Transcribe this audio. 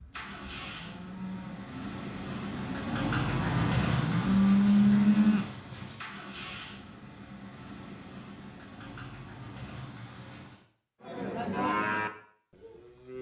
(no speech)